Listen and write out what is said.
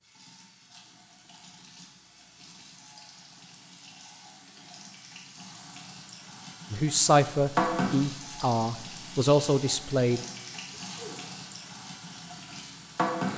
whose cipher ER was also displayed.